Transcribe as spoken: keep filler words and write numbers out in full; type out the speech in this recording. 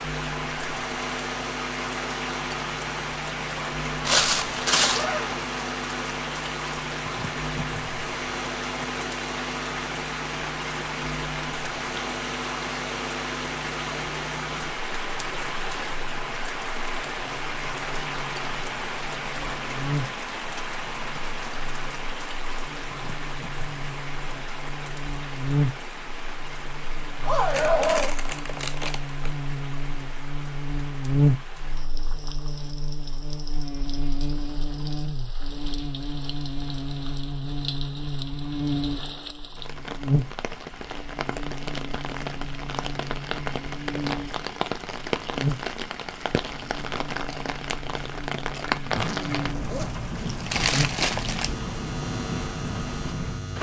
(no speech)